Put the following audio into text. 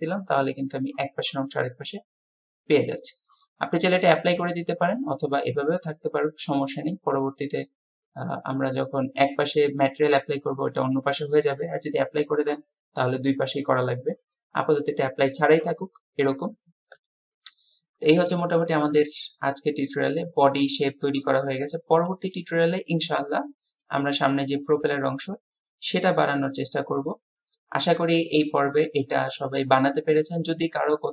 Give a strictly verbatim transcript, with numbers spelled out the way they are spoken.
দিলাম, তাহলে কিন্তু আমি এক পাশের অংশ আরেক পাশে পেয়ে যাচ্ছি। আপনি চাইলে এটা অ্যাপ্লাই করে দিতে পারেন, অথবা এভাবেও থাকতে পারে, সমস্যা নেই। পরবর্তীতে আমরা যখন এক পাশে ম্যাটেরিয়াল অ্যাপ্লাই করবো ওটা অন্য পাশে হয়ে যাবে, আর যদি অ্যাপ্লাই করে দেন তাহলে দুই পাশেই করা লাগবে। আপাতত এটা অ্যাপ্লাই ছাড়াই থাকুক এরকম। এই হচ্ছে মোটামুটি আমাদের আজকে টিউটোরিয়ালে বডি শেপ তৈরি করা হয়ে গেছে। পরবর্তী টিউটোরিয়ালে ইনশাআল্লাহ আমরা সামনে যে প্রোপেলার অংশ সেটা বানানোর চেষ্টা করব। আশা করি এই পর্বে এটা সবাই বানাতে পেরেছেন। যদি কারো